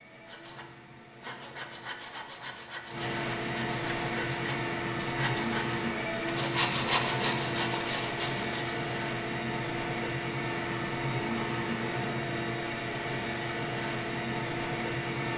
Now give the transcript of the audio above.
(no speech)